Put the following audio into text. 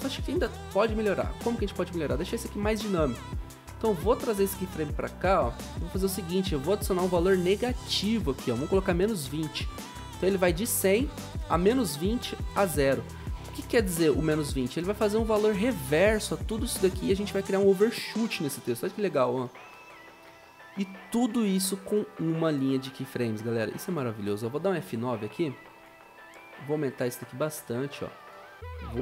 acho que ainda pode melhorar. Como que a gente pode melhorar? Deixar esse aqui mais dinâmico. Então vou trazer esse keyframe pra cá, ó. Vou fazer o seguinte, eu vou adicionar um valor negativo aqui, ó. Vamos colocar menos 20. Então ele vai de 100 a menos 20 a 0. O que quer dizer o menos 20? Ele vai fazer um valor reverso a tudo isso daqui e a gente vai criar um overshoot nesse texto. Olha que legal, ó. E tudo isso com uma linha de keyframes, galera. Isso é maravilhoso. Eu vou dar um F9 aqui. Vou aumentar isso daqui bastante, ó.